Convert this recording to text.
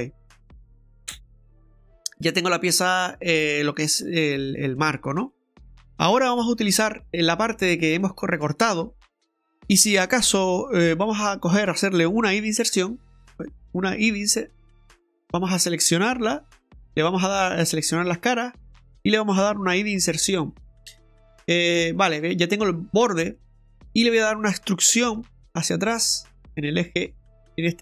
Ya tengo la pieza, lo que es el marco, ¿no? Ahora vamos a utilizar la parte que hemos recortado. Y si acaso vamos a hacerle una I de inserción, vamos a seleccionarla, le vamos a seleccionar las caras y le vamos a dar una I de inserción. Vale, ya tengo el borde y le voy a dar una extrusión hacia atrás en el eje, en este